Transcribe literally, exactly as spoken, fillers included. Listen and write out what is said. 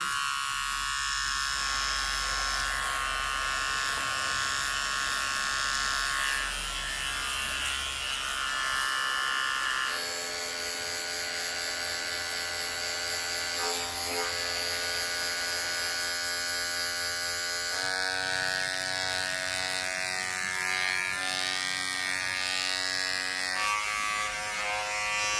(no speech)